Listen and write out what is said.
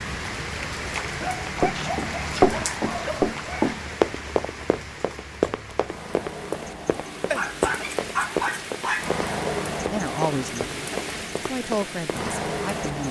Men are always moving. So I told Fred Dawson I'd bring him